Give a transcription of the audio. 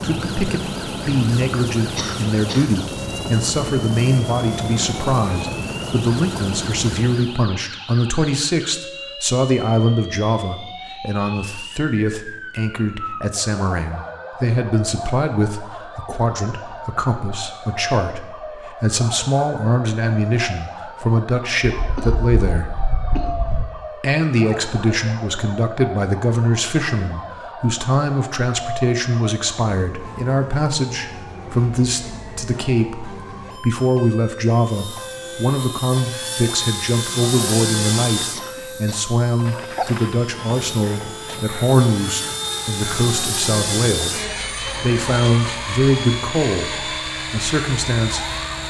Could the picket be negligent in their duty and suffer the main body to be surprised? The delinquents are severely punished. On the 26th, saw the island of Java, and on the 30th, anchored at Samarang. They had been supplied with a quadrant, a compass, a chart, and some small arms and ammunition from a Dutch ship that lay there. And the expedition was conducted by the governor's fishermen, whose time of transportation was expired. In our passage from this to the Cape, before we left Java, one of the convicts had jumped overboard in the night and swam to the Dutch arsenal at Hornroost on the coast of South Wales. They found very good coal, a circumstance